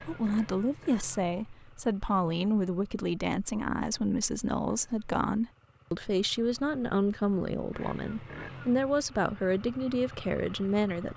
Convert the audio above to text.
"What will Aunt Olivia say?" said Pauline, with wickedly dancing eyes, when Mrs. Knowles had gone. She was not an uncomely old woman, and there was about her a dignity of carriage and manner that